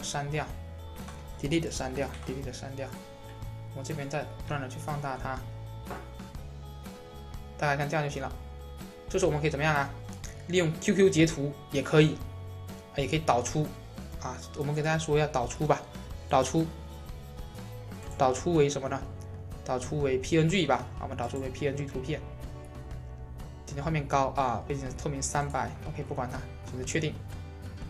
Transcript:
删掉 ，delete 删掉 ，delete 删掉。我这边再不断的去放大它，大家看这样就行了。这时候我们可以怎么样啊？利用 QQ 截图也可以，也可以导出啊。我们给大家说一下导出吧，导出为什么呢？导出为 PNG 吧，我们导出为 PNG 图片。点击画面高啊，背景透明300 ，OK 不管它，选择确定。